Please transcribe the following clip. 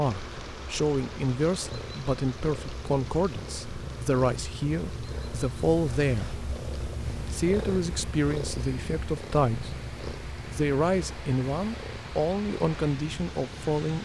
are showing inversely but in perfect concordance, the rise here, the fall there. Theaters experience the effect of tides. They rise in one only on condition of falling